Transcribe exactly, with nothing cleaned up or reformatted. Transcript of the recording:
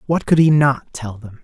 What could he not tell them?